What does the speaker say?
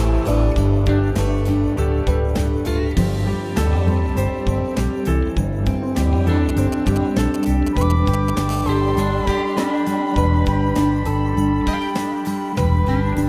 (no speech)